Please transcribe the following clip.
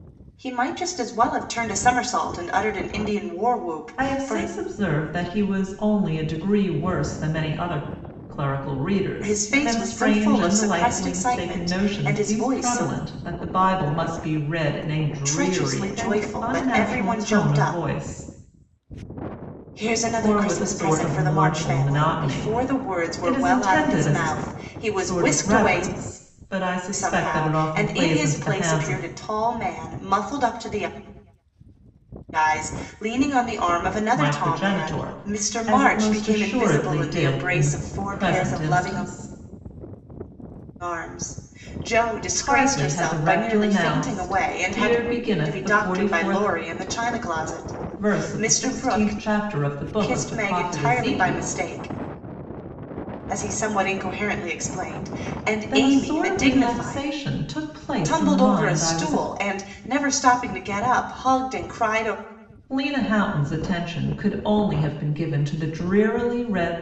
He might just as well have turned a somersault and uttered an Indian war whoop. I have since observed that he was only a degree worse than many other clerical readers. His face was full of suppressed excitement, and his voice prevalent that the Bible must be read in a treacherously joyful that everyone jumped up. Here's another Christmas present for the March family. Before the words were well out of his mouth, he was whisked away but I suspect somehow, that it often and in his place appeared a tall man, muffled up to the eyes, leaning on the arm of another tall man. Mr. March became invisible in the embrace of 4 pairs of loving arms. Jo disgraced herself by nearly fainting away and had to be doctored by Laurie in the china closet. Mr. Brooke kissed Meg entirely by mistake, as he somewhat incoherently explained, and Amy, the dignified, tumbled over a stool and, never stopping to get up, hugged and cried over. Lena Houghton's attention could only have been given to the drearily read